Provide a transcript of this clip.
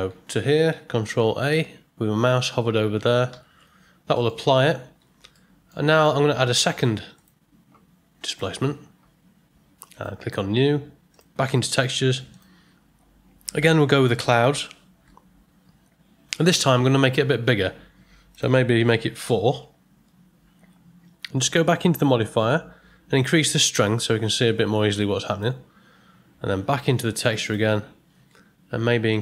So to here, Control A, with my mouse hovered over there, that will apply it. And now I'm going to add a second displacement. Click on New, back into Textures. Again, we'll go with the clouds. And this time I'm going to make it a bit bigger. So maybe make it 4. And just go back into the modifier and increase the strength so we can see a bit more easily what's happening. And then back into the texture again and maybe